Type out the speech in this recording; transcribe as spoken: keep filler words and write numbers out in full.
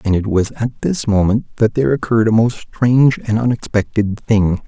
and it was at this moment that there occurred a most strange and unexpected thing.